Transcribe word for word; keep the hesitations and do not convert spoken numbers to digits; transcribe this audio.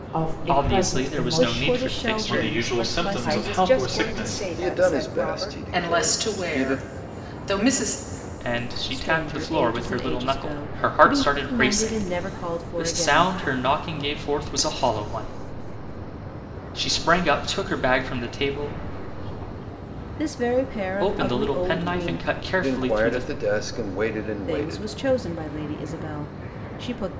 Obviously, there was no need for the fixture. The usual symptoms of health or sickness. He had done his best. And less to wear. Though Missus And she tapped the floor with her little knuckle. Her heart started racing. The sound her knocking gave forth was a hollow one. She sprang up, took her bag from the table, This very pair opened the little penknife and cut carefully through the... at the desk and waited and waited. Thales was chosen by Lady Isabel. She put